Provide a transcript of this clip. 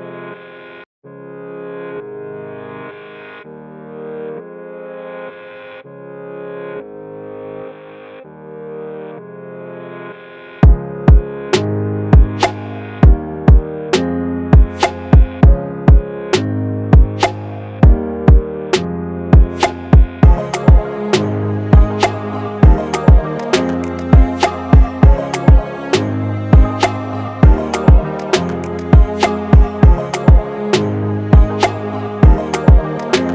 (no speech)